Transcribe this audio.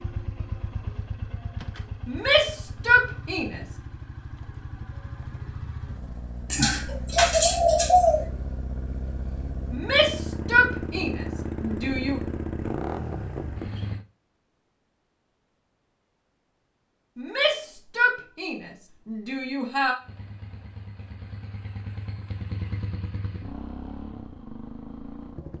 Mr. Penis! Mr. Penis, do you... Mr. Penis, do you have...